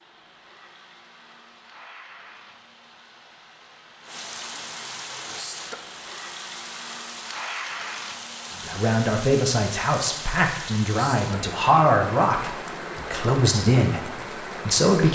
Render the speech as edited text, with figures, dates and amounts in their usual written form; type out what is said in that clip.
Around our Favoside's house, packed and dried into hard rock, closed it in, and so it became